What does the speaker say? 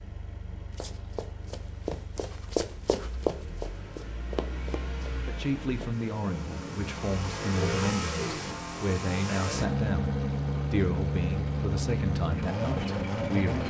but chiefly from the oriel, which forms the northern end of it, where they now sat down, the Earl being for the second time that night weary.